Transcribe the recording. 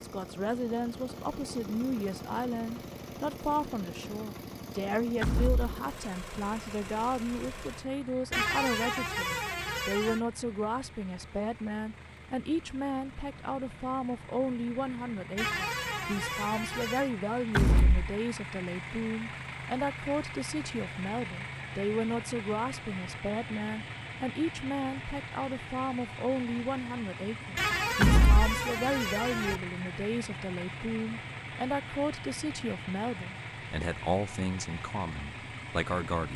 Scott's residence was opposite New Year's Island, not far from the shore. There he had built a hut and planted a garden with potatoes and other vegetables. They were not so grasping as Batman, and each man pegged out a farm of only 100 acres. These farms were very valuable in the days of the late boom, and are called the city of Melbourne. They were not so grasping as Batman, and each man pegged out a farm of only 100 acres. These farms were very valuable in the days of the late boom, and are called the city of Melbourne. And had all things in common, like our garden.